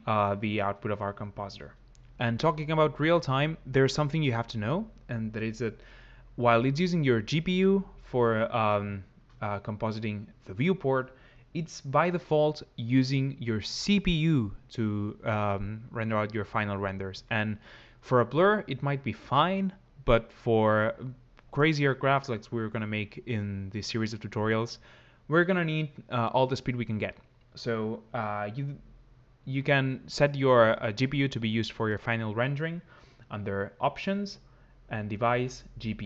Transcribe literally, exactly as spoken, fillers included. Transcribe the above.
uh, the output of our compositor. And talking about real time, there's something you have to know, and that is that while it's using your G P U for um, uh, compositing the viewport, it's by default using your C P U to um, render out your final renders. And for a blur, it might be fine, but for crazier graphs like we're going to make in this series of tutorials, we're going to need uh, all the speed we can get. So uh, you you can set your uh, G P U to be used for your final rendering under Options and Device, G P U.